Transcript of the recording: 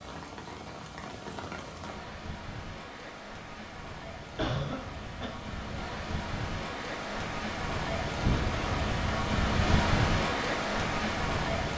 (no speech)